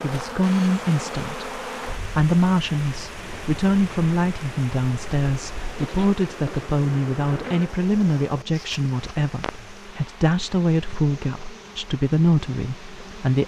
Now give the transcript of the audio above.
He was gone in an instant, and the Martians, returning from lighting him downstairs, reported that the pony, without any preliminary objection whatever, had dashed away at full gallop to be the notary, and the